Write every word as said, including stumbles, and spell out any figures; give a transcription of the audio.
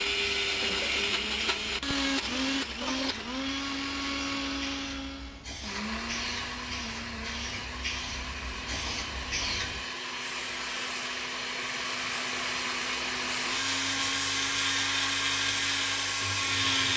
(no speech)